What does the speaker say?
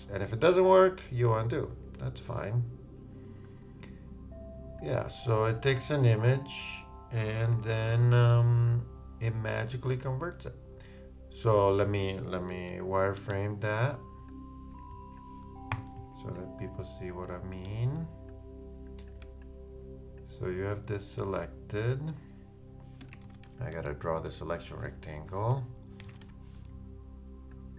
And if it doesn't work, you undo. That's fine. Yeah, so it takes an image and then it magically converts it. So let me wireframe that so that people see what I mean. So you have this selected. I gotta draw the selection rectangle.